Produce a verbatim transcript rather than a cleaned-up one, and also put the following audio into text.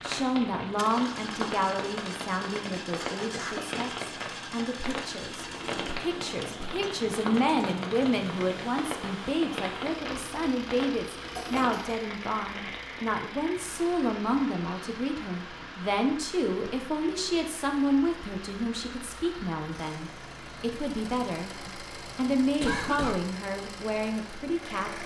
showing that long, empty gallery resounding with those aged footsteps, and the pictures, pictures, pictures of men and women who had once been babes like her little son and David's, now dead and gone, not one soul among them all to greet her. Then, too, if only she had someone with her to whom she could speak now and then, it would be better. And a maid following her, wearing a pretty cap